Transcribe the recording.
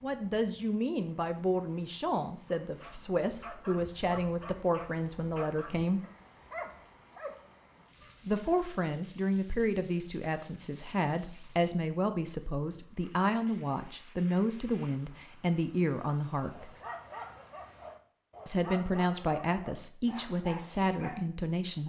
"What does you mean by beau méchant?" said the Swiss, who was chatting with the 4 friends when the letter came. The 4 friends, during the period of these 2 absences, had, as may well be supposed, the eye on the watch, the nose to the wind, and the ear on the hark. Had been pronounced by Athos, each with a sadder intonation.